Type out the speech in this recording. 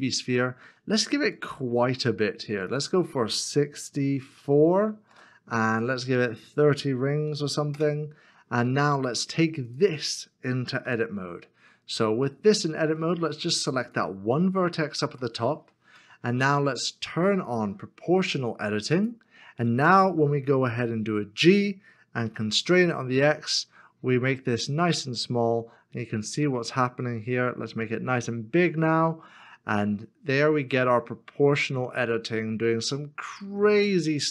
sphere. Let's give it quite a bit here. Let's go for 64 and let's give it 30 rings or something. And now let's take this into edit mode. So with this in edit mode, let's just select that one vertex up at the top. And now let's turn on proportional editing. And now when we go ahead and do a G and constrain it on the X, we make this nice and small. And you can see what's happening here. Let's make it nice and big now. And there we get our proportional editing doing some crazy stuff.